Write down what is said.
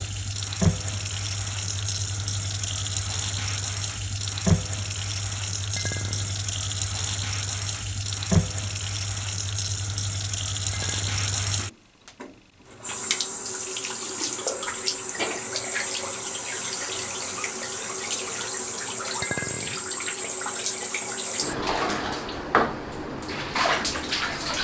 (no speech)